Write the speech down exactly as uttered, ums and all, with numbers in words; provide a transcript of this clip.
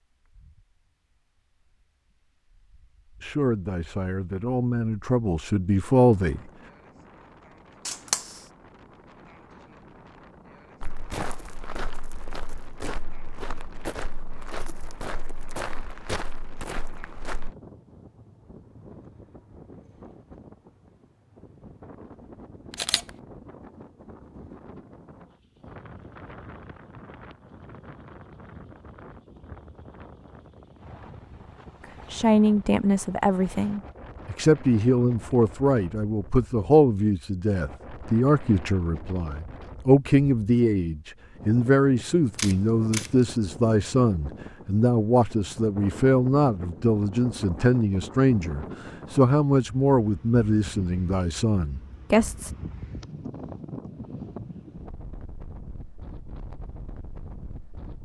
Assured thy sire that all manner trouble should befall thee. Shining dampness of everything. Except ye heal him forthright, I will put the whole of you to death. The Archiater replied, O King of the age, in very sooth we know that this is thy son, and thou wottest that we fail not of diligence in tending a stranger, so how much more with medicining thy son? Guests.